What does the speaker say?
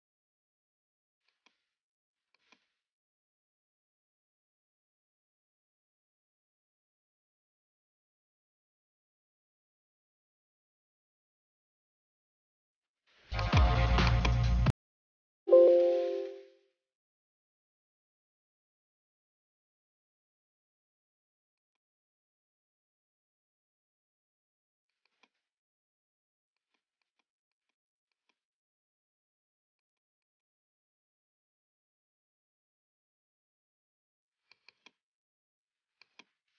(no speech)